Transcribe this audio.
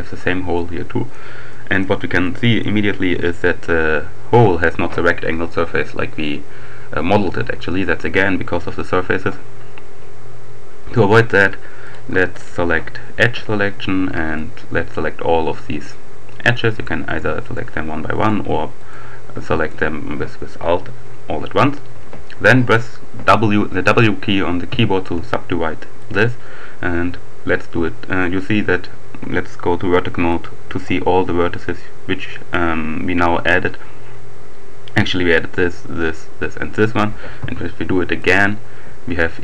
the same hole here too. And what we can see immediately is that the hole has not the rectangle surface like we modeled it actually. That's again because of the surfaces. To avoid that, let's select edge selection and let's select all of these edges. You can either select them one by one or select them with Alt all at once. Then press the W key on the keyboard to subdivide this, and let's do it. You see that, let's go to vertical node to see all the vertices which we now added. Actually we added this and this one, and if we do it again, we have